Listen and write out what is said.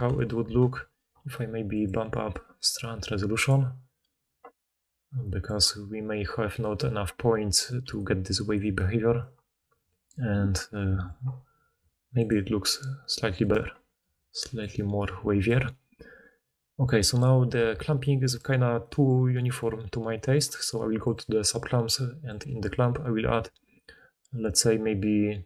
how it would look if I maybe bump up strand resolution, because we may have not enough points to get this wavy behavior, and maybe it looks slightly better, slightly more wavier. Okay, so now the clamping is kind of too uniform to my taste, so I will go to the subclamps, and in the clamp I will add, let's say, maybe